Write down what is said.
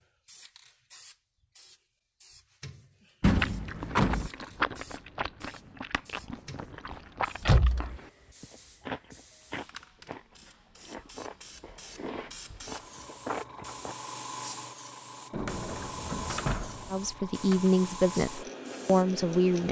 For the evening's business, forms of weariness.